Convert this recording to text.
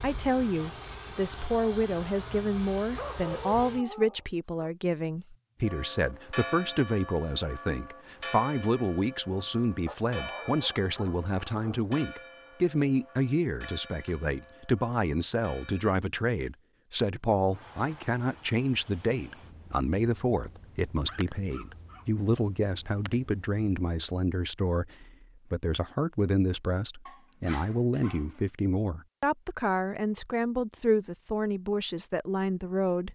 I tell you, this poor widow has given more than all these rich people are giving. Peter said, the 1st of April, as I think. 5 little weeks will soon be fled. One scarcely will have time to wink. Give me a year to speculate, to buy and sell, to drive a trade. Said Paul, I cannot change the date. On May the 4th, it must be paid. You little guessed how deep it drained my slender store. But there's a heart within this breast, and I will lend you 50 more. Stopped the car and scrambled through the thorny bushes that lined the road.